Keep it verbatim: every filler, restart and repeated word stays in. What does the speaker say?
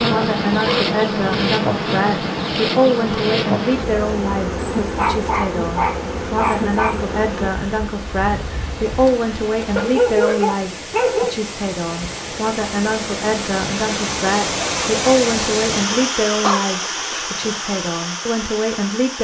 mother cannot be heard from without of bread. They all went away and lived their own lives, which is title. Mother and Uncle Edgar and Uncle Fred. They all went away and lived their own lives, which is title. Mother and Uncle Edgar and Uncle Fred. They all went away and lived their own lives, which is title. Went away and lived